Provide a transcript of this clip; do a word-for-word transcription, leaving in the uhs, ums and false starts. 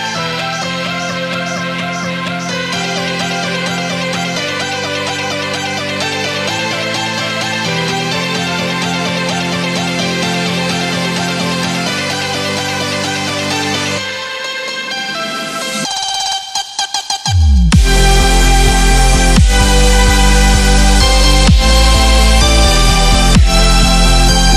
(no speech)